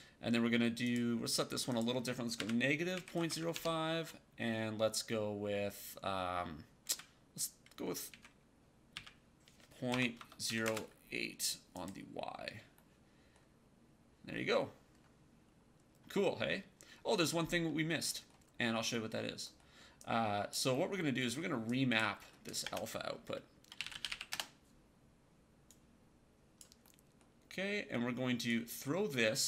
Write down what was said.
And then we're going to we'll set this one a little different. Let's go negative 0.05, and let's go with 0.08 on the Y. There you go. Cool, hey? Oh, there's one thing we missed, and I'll show you what that is. So what we're going to do is we're going to remap this alpha output. Okay, and we're going to throw this